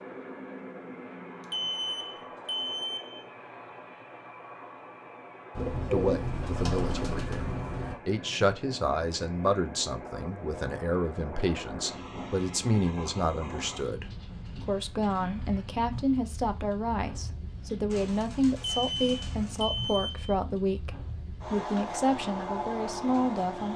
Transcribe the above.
away with a military. H shut his eyes and muttered something with an air of impatience, but its meaning was not understood. Course gone, and the captain had stopped our rice, so that we had nothing but salt beef and salt pork throughout the week, with the exception of a very small duff on